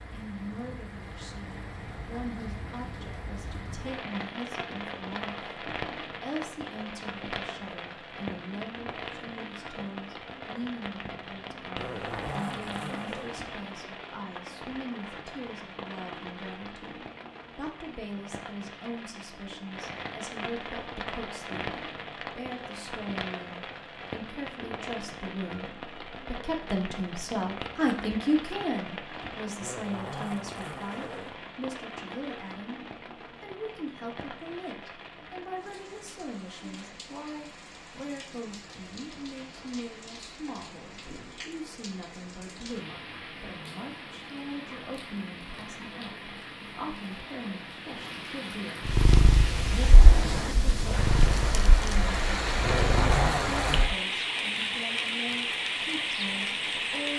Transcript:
and murderer she, one whose object was to take my husband from life. Elsie answered with a shudder, in a low, tremulous tones, leaning on her old arm, and giving her first glance with eyes swimming with tears of love and gratitude. Dr. Balis had his own suspicions as he worked up the coat sleeve, bared the swollen limb, and carefully dressed the wound, but kept them to himself. "I think you can," was the simultaneous reply. Mr. Travilla adding, "And we can help with the lint, and by running the sewing machines, why, where it goes deep makes merely a small hole. You see nothing but blue, but a much larger opening in passing out, often tearing the flesh a good deal."